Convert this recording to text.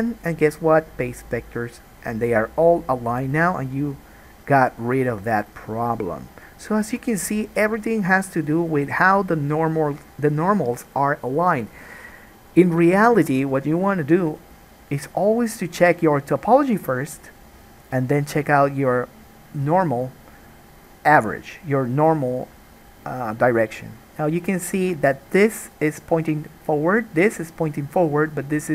And guess what? Base vectors, and they are all aligned now, and you got rid of that problem. So as you can see, everything has to do with how the normals are aligned. In reality, what you want to do is always to check your topology first, and then check out your normal average, your normal direction. Now you can see that this is pointing forward, this is pointing forward, but this is